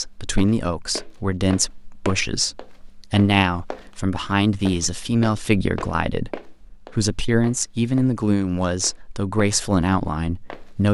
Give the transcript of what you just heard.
between the oaks were dense bushes, and now, from behind these, a female figure glided, whose appearance, even in the gloom, was, though graceful in outline,